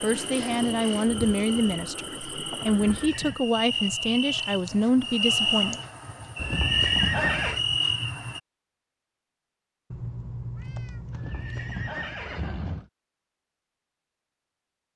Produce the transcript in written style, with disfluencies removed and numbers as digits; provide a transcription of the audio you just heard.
First they had it I wanted to marry the minister, and when he took a wife in Standish, I was known to be disappointed.